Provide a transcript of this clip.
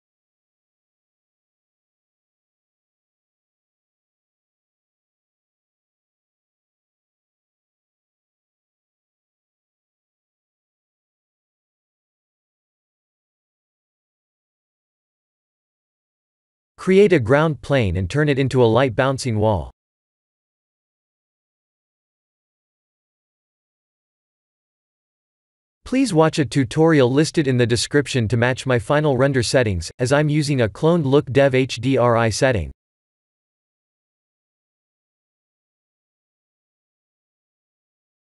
Create a ground plane and turn it into a light bouncing wall. Please watch a tutorial listed in the description to match my final render settings, as I'm using a cloned look dev HDRI setting.